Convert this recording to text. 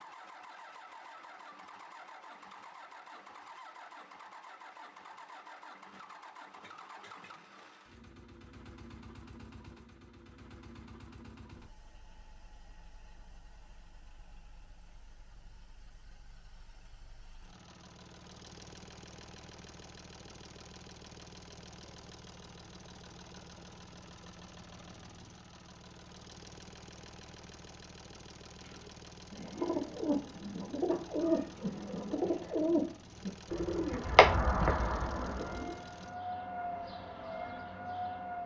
(no speech)